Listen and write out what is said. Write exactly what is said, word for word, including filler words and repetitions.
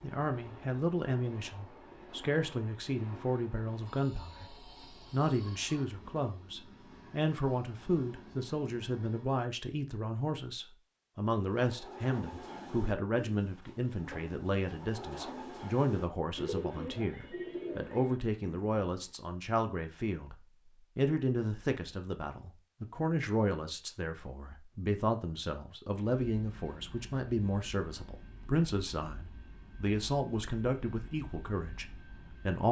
The army had little ammunition, scarcely exceeding forty barrels of gunpowder, not even shoes or clothes, and for want of food the soldiers had been obliged to eat their own horses. Among the rest, Hamden, who had a regiment of infantry that lay at a distance, joined the horse as a volunteer, and overtaking the royalists on Chalgrave Field, entered into the thickest of the battle. The Cornish royalists, therefore, bethought themselves of levying a force which might be more serviceable. Prince's side, the assault was conducted with equal courage, and all